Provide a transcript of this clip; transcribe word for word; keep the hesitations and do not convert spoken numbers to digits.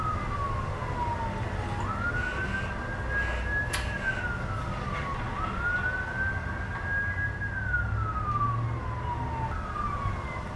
(no speech)